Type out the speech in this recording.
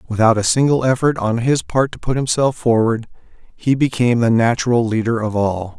Without a single effort on his part to put himself forward, he became the natural leader of all.